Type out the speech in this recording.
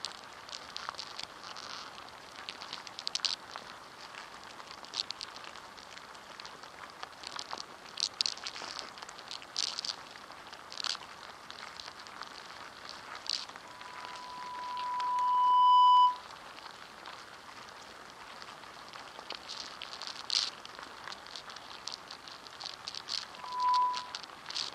(no speech)